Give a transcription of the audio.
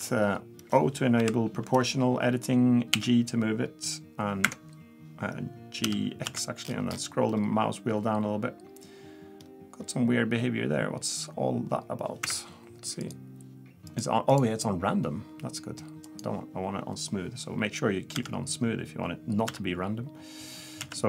O to enable proportional editing, G to move it, and GX actually, and then scroll the mouse wheel down a little bit. Got some weird behavior there. What's all that about? Let's see. It's on, oh yeah, it's on random. That's good. I want it on smooth. So make sure you keep it on smooth if you want it not to be random. So